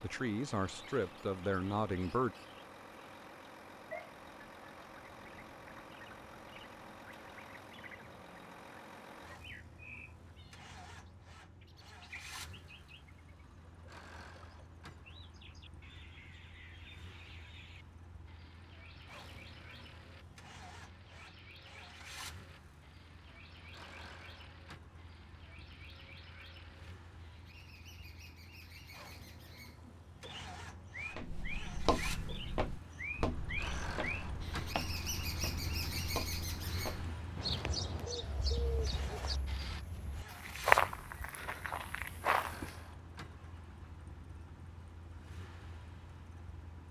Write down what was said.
The trees are stripped of their nodding bird.